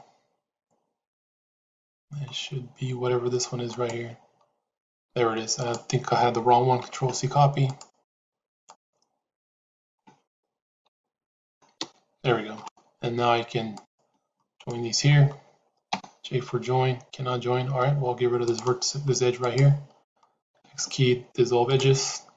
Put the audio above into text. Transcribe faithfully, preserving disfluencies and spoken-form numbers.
It should be whatever this one is right here. There it is. I think I had the wrong one. Control C copy. There we go. And now I can join these here. J for join. Cannot join. All right. Well, I'll get rid of this vertex, this edge right here. X key, dissolve edges.